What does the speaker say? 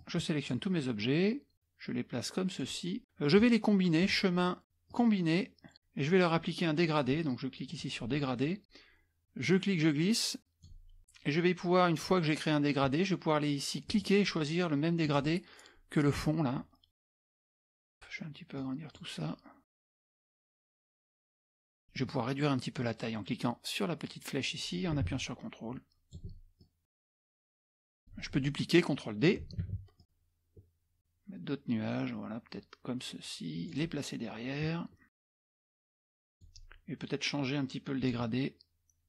je sélectionne tous mes objets, je les place comme ceci, je vais les combiner, chemin combiné, et je vais leur appliquer un dégradé, donc je clique ici sur dégradé, je clique, je glisse, et je vais pouvoir, une fois que j'ai créé un dégradé, je vais pouvoir aller ici cliquer et choisir le même dégradé que le fond là. Je vais un petit peu agrandir tout ça. Je vais pouvoir réduire un petit peu la taille en cliquant sur la petite flèche ici, en appuyant sur CTRL. Je peux dupliquer, CTRL D, mettre d'autres nuages, voilà, peut-être comme ceci, les placer derrière, et peut-être changer un petit peu le dégradé,